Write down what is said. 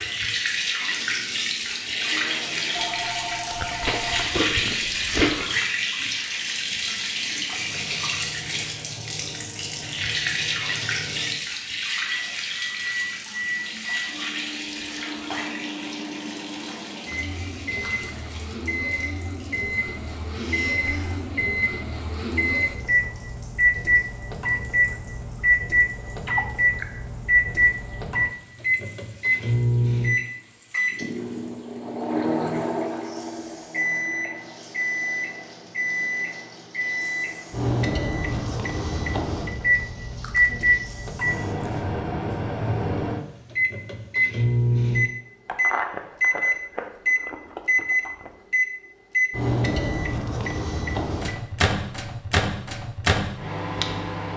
(no speech)